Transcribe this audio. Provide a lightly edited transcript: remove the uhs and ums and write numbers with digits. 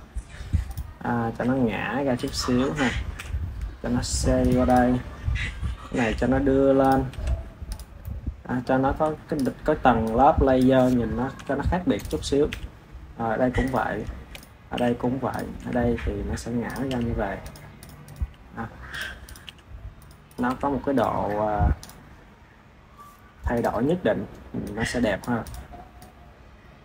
cho nó ngã ra chút xíu ha, cho nó xoay qua đây, cái này cho nó đưa lên, cho nó có tầng lớp layer nhìn nó cho nó khác biệt chút xíu. Ở đây cũng vậy, ở đây cũng vậy, ở đây thì nó sẽ ngã ra như vậy. Nó có một cái độ thay đổi nhất định, nó sẽ đẹp hơn.